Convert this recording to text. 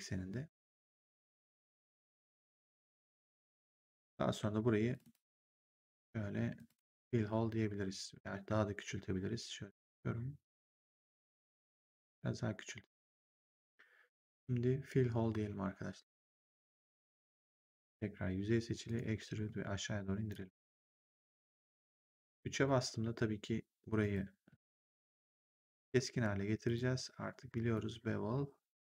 ekseninde. Daha sonra da burayı şöyle fill hole diyebiliriz. Yani daha da küçültebiliriz. Şöyle yapıyorum. Biraz daha küçült. Şimdi fill hole diyelim arkadaşlar. Tekrar yüzey seçili, extrude ve aşağıya doğru indirelim. 3'e bastığımda tabii ki burayı keskin hale getireceğiz. Artık biliyoruz bevel